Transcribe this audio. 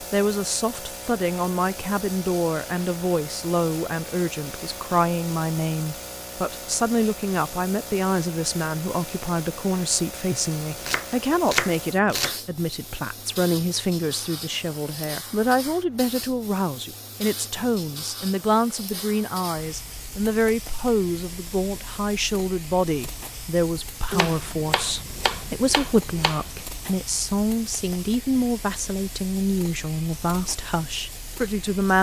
There was a soft thudding on my cabin door, and a voice, low and urgent, was crying my name. But, suddenly looking up, I met the eyes of this man who occupied the corner seat facing me. "I cannot make it out," admitted Platts, running his fingers through dishevelled hair, "but I thought it better to arouse you. In its tones, in the glance of the green eyes, in the very pose of the gaunt, high-shouldered body, there was power force. It was a woodlark, and its song seemed even more vacillating than usual in the vast hush. Pretty to the man